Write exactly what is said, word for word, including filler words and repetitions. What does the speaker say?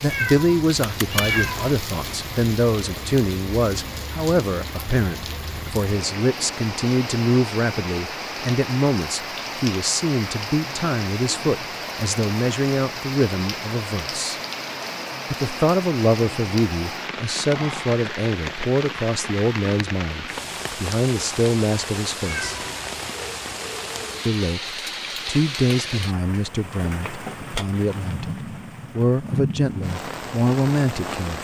That Billy was occupied with other thoughts than those of tuning was, however, apparent, for his lips continued to move rapidly, and at moments he was seen to beat time with his foot, as though measuring out the rhythm of a verse. At the thought of a lover for Vivi, a sudden flood of anger poured across the old man's mind, behind the still mask of his face. The lake, two days behind Mister Grammont upon the Atlantic, were of a gentler, more romantic character.